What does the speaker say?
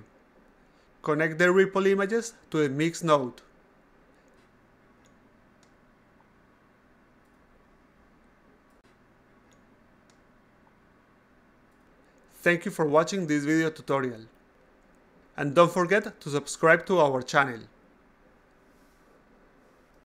Connect the ripple images to the mix node. Thank you for watching this video tutorial. And don't forget to subscribe to our channel.